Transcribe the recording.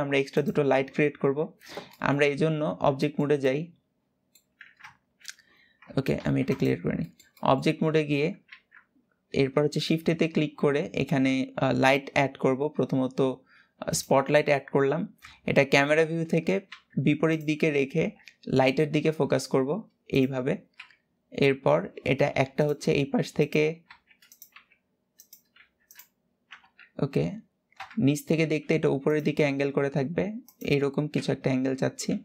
আমরা এক্সট্রা দুটো light create করব। আমরা এই জন্য অবজেক্ট মোডে যাই। ওকে, আমি এটা ক্লিয়ার করে নিই। অবজেক্ট মোডে গিয়ে এরপর হচ্ছে শিফটেতে ক্লিক করে এখানে লাইট অ্যাড করব। প্রথমত স্পটলাইট অ্যাড করলাম। এটা ক্যামেরা ভিউ থেকে বিপরীত দিকে রেখে লাইটের দিকে ফোকাস করব এইভাবে। এরপর এটা একটা হচ্ছে এই পাশ থেকে, ওকে, নিচ থেকে দেখতে এটা উপরের দিকে অ্যাঙ্গেল করে থাকবে, এইরকম কিছু একটা অ্যাঙ্গেল চাচ্ছি।